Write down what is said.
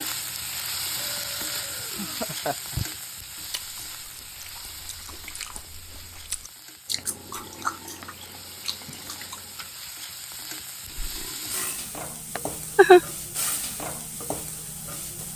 (no speech)